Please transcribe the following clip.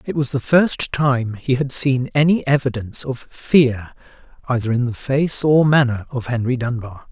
It was the first time he had seen any evidence of fear, either in the face or manner of Henry Dunbar.